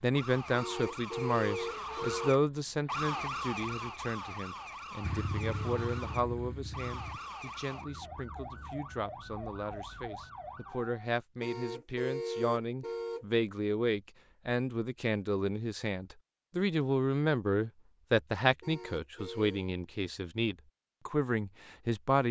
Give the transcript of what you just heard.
Then he bent down swiftly to Marius, as though the sentiment of duty had returned to him, and dipping up water in the hollow of his hand, he gently sprinkled a few drops on the latter's face. The porter half made his appearance, yawning, vaguely awake, and with a candle in his hand. The reader will remember that the hackney coach was waiting in case of need. Quivering, his body